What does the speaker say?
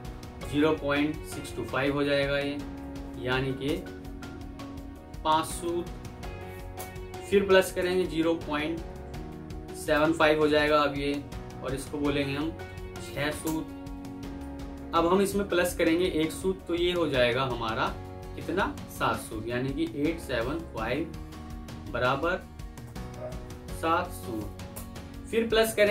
0.625 हो जाएगा ये, यानी कि 5 सूत्र। फिर प्लस करेंगे 0.75 हो जाएगा अब ये, और इसको बोलेंगे हम 6 सूत्र। अब हम इसमें प्लस करेंगे 1 सूत्र, तो ये हो जाएगा हमारा कितना 7 सूत्र, यानी कि 875 बराबर 7 सूत्र। फिर प्लस करेंगे